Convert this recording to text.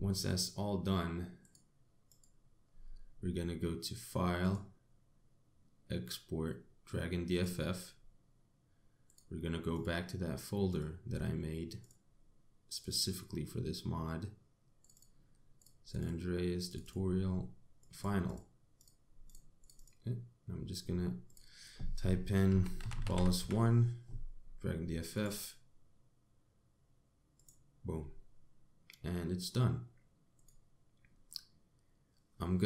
Once that's all done, we're gonna go to File, Export, drag in DFF. We're gonna go back to that folder that I made specifically for this mod. San Andreas tutorial final. Okay. I'm just gonna type in Ballas1, drag in DFF, boom, and it's done.